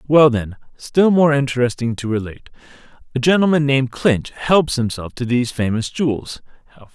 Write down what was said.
Well then, still more interesting to relate. A gentleman named Clint helps himself to these famous jewels.